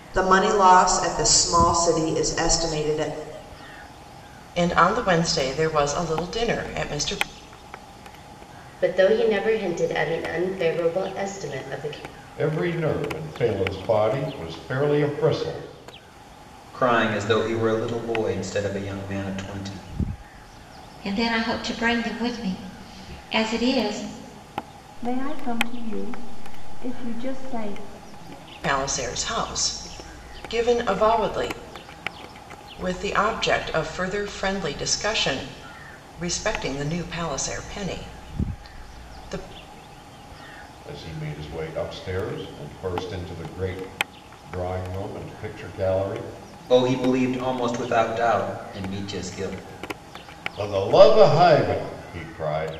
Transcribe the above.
The money loss at this small city is estimated at... And on the Wednesday there was a little dinner at Mr. But though he never hinted at an unfavorable estimate of the... Every nerve in Phelan's body was fairly abristle, crying as though he were a little boy instead of a young man of 20. And then I hope to bring them with me. As it is... May I come to you, if you just say... Palliser's house, given avowedly, with the object of further friendly discussion respecting the new Palliser penny. As he made his way upstairs and burst into the great drawing room and picture gallery. Oh, he believed almost without doubt in Mitya's guilt. For the love of Heaven, he cried,